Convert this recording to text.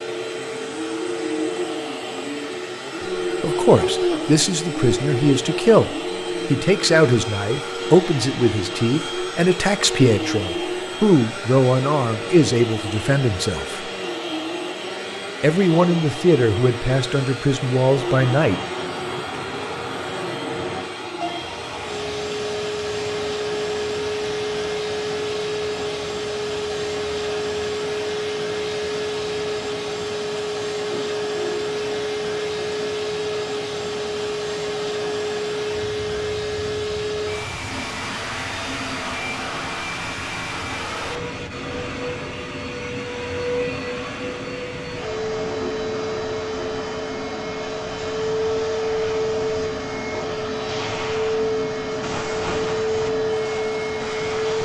Of course, this is the prisoner he is to kill. He takes out his knife, opens it with his teeth, and attacks Pietro, who, though unarmed, is able to defend himself. Everyone in the theater who had passed under prison walls by night